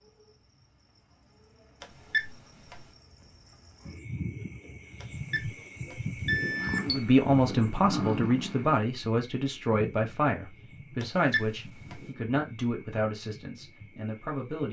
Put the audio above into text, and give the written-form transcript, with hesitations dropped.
It would be almost impossible to reach the body so as to destroy it by fire, besides which he could not do it without assistance, and the probability